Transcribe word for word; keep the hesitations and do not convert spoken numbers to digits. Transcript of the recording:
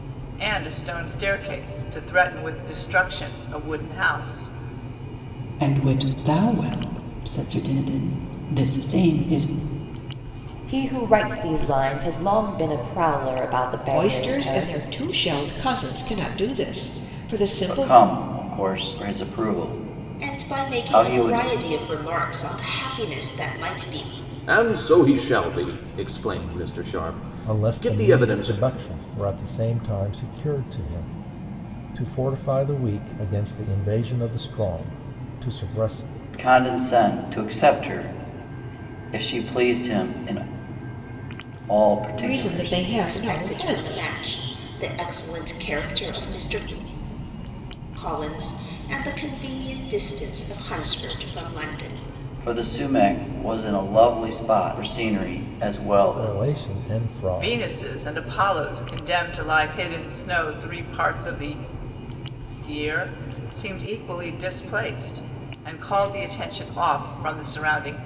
and a stone staircase to threaten with destruction a wooden house. And wit thou well, said Sir Dinadan, this same is... He who writes these lines has long been a prowler about the barrier. Oysters and their two-shelled cousins cannot do this, for the simple... But come, of course, for his approval. And by making How a variety would... of remarks on happiness that might be. And so he shall be, explained Mister Sharp. Unless Get the, the evidence of production were at the same time secured to him, to fortify the weak against the invasion of the strong, to suppress it. Condescend to accept her, if she pleased him in all particulars. Reason that they have expected from the match, the excellent character of Mister Collins, and the convenient distance of Hunsford from London. For the sumac was in a lovely spot for scenery as well. Relation and fraud. Venuses and Apollos condemned to lie hid in snow three parts of the year seemed equally displaced, and called the attention off from the surrounding